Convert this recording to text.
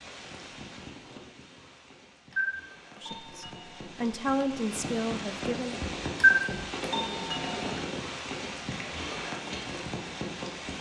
And talent and skill have given.